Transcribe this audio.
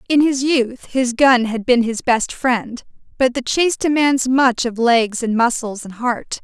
In his youth, his gun had been his best friend, but the chase demands much of legs and muscles and heart.